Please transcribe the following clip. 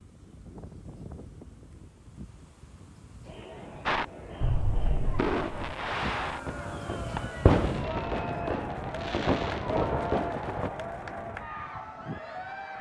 (no speech)